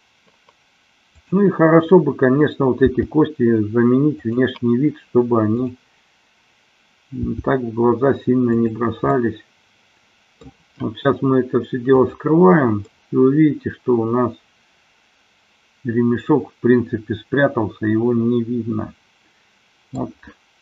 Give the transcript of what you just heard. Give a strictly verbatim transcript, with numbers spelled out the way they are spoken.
Ну и хорошо бы, конечно, вот эти кости заменить внешний вид, чтобы они так в глаза сильно не бросались. Вот сейчас мы это все дело скрываем, и вы видите, что у нас ремешок в принципе спрятался, его не видно. Вот